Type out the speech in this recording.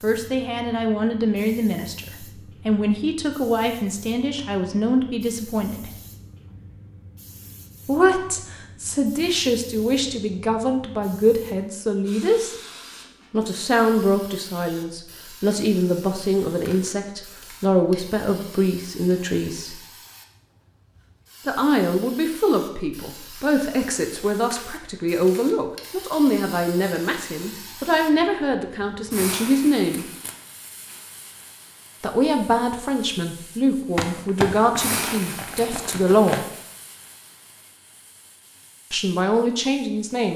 First they had it I wanted to marry the minister, and when he took a wife in Standish, I was known to be disappointed. What? Seditious to wish to be governed by good heads or leaders? Not a sound broke the silence, not even the buzzing of an insect, nor a whisper of a breeze in the trees. The Isle would be full of people. Both exits were thus practically overlooked. Not only have I never met him, but I have never heard the Countess mention his name. That we are bad Frenchmen, lukewarm with regard to the king, deaf to the law. By only changing his name.